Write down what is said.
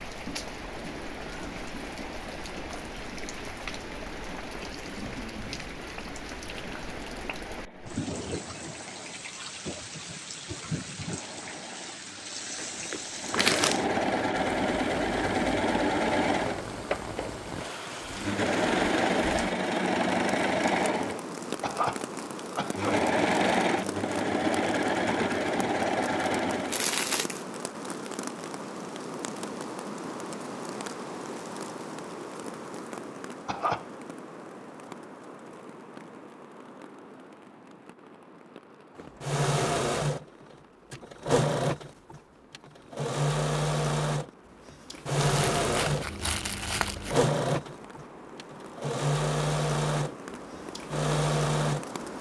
(no speech)